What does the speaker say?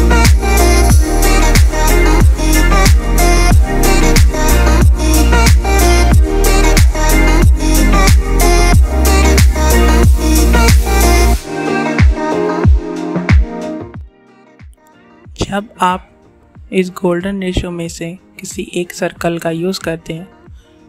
जब आप इस गोल्डन रेशो में से किसी एक सर्कल का यूज़ करते हैं